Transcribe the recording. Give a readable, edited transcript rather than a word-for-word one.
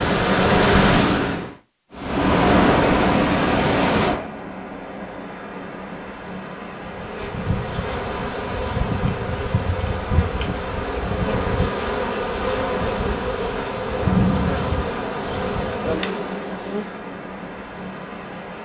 (no speech)